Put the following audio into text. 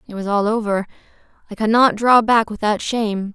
It was all over. I could not draw back without shame.